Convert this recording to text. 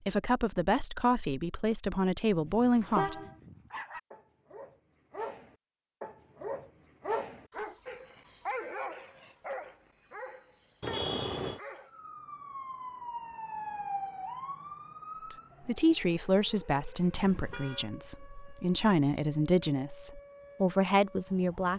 If a cup of the best coffee be placed upon a table boiling hot, the tea tree flourishes best in temperate regions. In China, it is indigenous. Overhead was mere black